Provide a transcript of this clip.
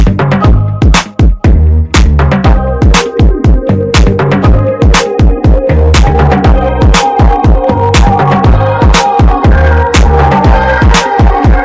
(no speech)